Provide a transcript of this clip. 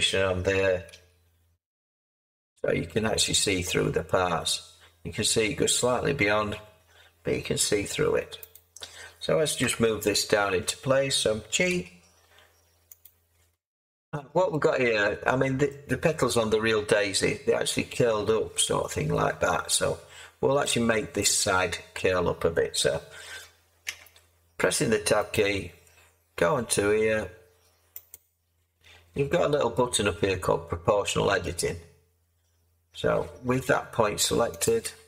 on there. So you can actually see through the parts. You can see it goes slightly beyond, but you can see through it. So let's just move this down into place, some G. What we've got here, I mean, the petals on the real daisy, they actually curled up, sort of thing like that. So we'll actually make this side curl up a bit. So pressing the tab key, go into here. You've got a little button up here called proportional editing. So with that point selected,